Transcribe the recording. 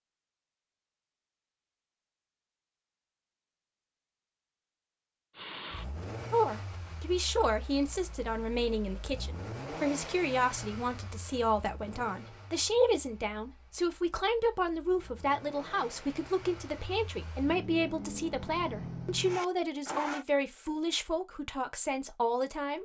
For, to be sure, he insisted on remaining in the kitchen, for his curiosity wanted to see all that went on. "The shade isn't down, so if we climbed up on the roof of that little house we could look into the pantry and might be able to see the platter. Don't you know that it is only very foolish folk who talk sense all the time?"